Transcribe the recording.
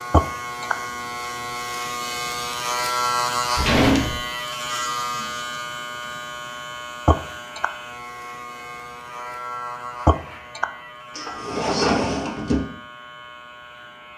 (no speech)